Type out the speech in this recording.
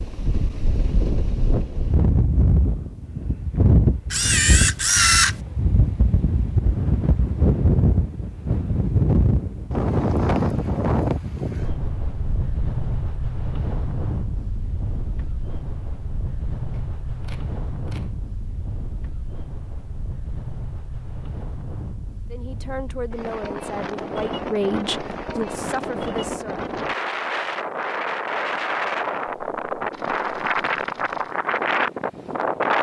He turned toward the miller and said with white rage, "You'll suffer for this, sir."